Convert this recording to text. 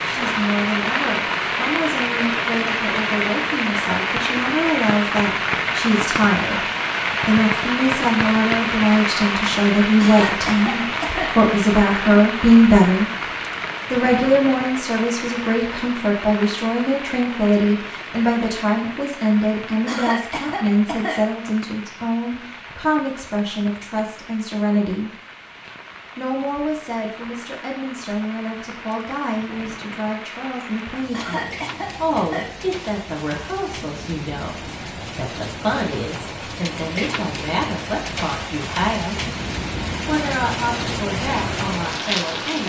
This is more than ever. Amazon even told her overworking herself, but she never realized that she is tired. The next thing they said, however, obliged him to show that he wasn't tired, for it was about her being better. The regular morning service was a great comfort by restoring their tranquility, and by the time it was ended, Emmerdale's countenance had settled into its own calm expression of trust and serenity. No more was said, for Mr. Edmondstone ran up to call Guy, who was to drive Charles in the pony cart. "Oh, it's at the rehearsals, you know, that the fun is, and then it don't matter what part you have. Whether I opt for that or my fellow